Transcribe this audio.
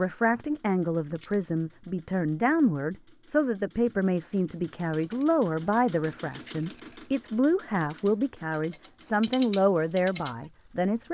refracting angle of the prism be turned downward so that the paper may seem to be carried lower by the refraction, its blue half will be carried something lower thereby than its